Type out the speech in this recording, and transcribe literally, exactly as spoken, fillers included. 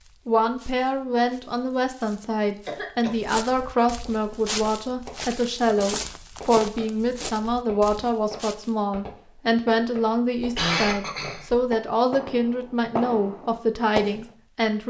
One pair went on the western side, and the other crossed Mirkwood Water at the shallows, for being midsummer the water was but small, and went along the east side, so that all the kindred might know of the tidings, and